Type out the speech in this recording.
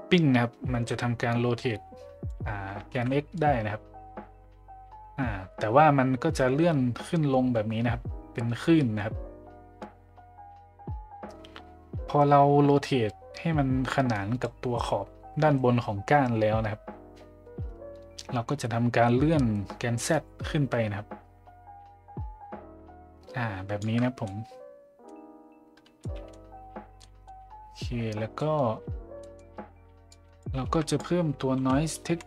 ปิ้งนะครับมันจะทำการโรเตทแกน x ได้นะครับแต่ว่ามันก็จะเลื่อนขึ้นลงแบบนี้นะครับเป็นคลื่นนะครับพอเราโรเตทให้มันขนานกับตัวขอบด้านบนของก้านแล้วนะครับเราก็จะทำการเลื่อนแกน z ขึ้นไปนะครับแบบนี้นะครับผมโอเคแล้วก็เราก็จะเพิ่มตัว noise